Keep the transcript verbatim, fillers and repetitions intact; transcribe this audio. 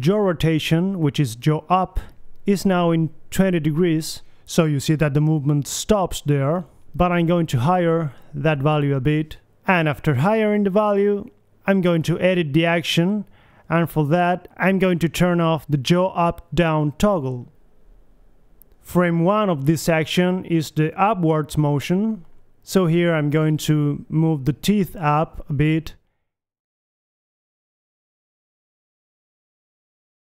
Jaw rotation, which is jaw up, is now in twenty degrees. So you see that the movement stops there, but I'm going to higher that value a bit. And after highering the value, I'm going to edit the action. And for that, I'm going to turn off the jaw up down toggle. Frame one of this action is the upwards motion. So here I'm going to move the teeth up a bit.